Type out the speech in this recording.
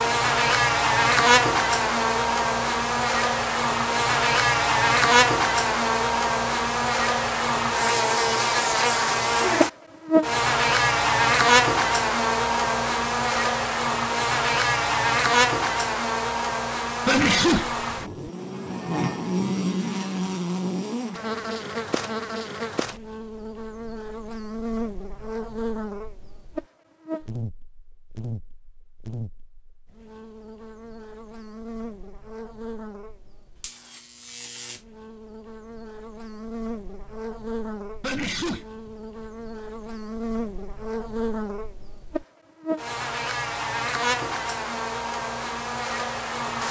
(no speech)